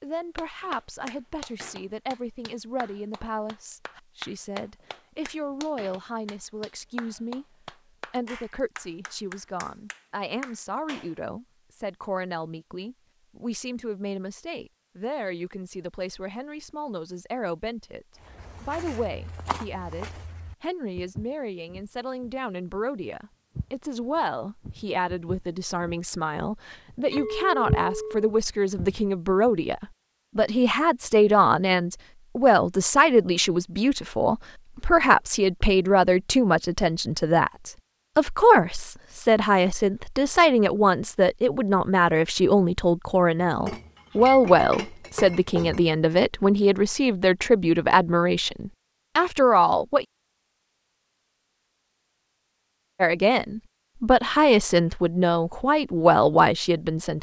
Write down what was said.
"Then perhaps I had better see that everything is ready in the palace," she said, "if your royal highness will excuse me." And with a curtsy she was gone. "I am sorry, Udo," said Coronel meekly. "We seem to have made a mistake. There you can see the place where Henry Smallnose's arrow bent it. By the way," he added, "Henry is marrying and settling down in Barodia. It's as well," he added with a disarming smile, "that you cannot ask for the whiskers of the King of Barodia." But he had stayed on, and, well, decidedly she was beautiful. Perhaps he had paid rather too much attention to that. "Of course," said Hyacinth, deciding at once that it would not matter if she only told Coronel. "Well, well," said the king at the end of it, when he had received their tribute of admiration. "After all, what again?" But Hyacinth would know quite well why she had been sent